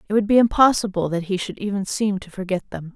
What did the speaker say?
It would be impossible that he should even seem to forget them.